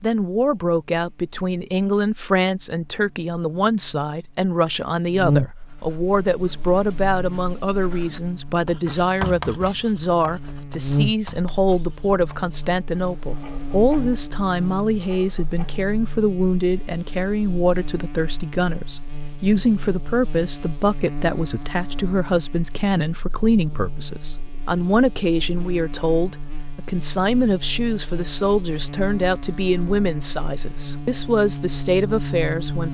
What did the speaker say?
Then war broke out between England, France, and Turkey on the one side and Russia on the other. A war that was brought about, among other reasons, by the desire of the Russian Tsar to seize and hold the port of Constantinople. All this time, Molly Hayes had been caring for the wounded and carrying water to the thirsty gunners, using for the purpose the bucket that was attached to her husband's cannon for cleaning purposes. On one occasion, we are told, a consignment of shoes for the soldiers turned out to be in women's sizes. This was the state of affairs when